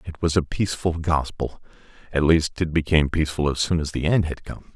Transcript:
It was a peaceful gospel. At least it became peaceful as soon as the end had come.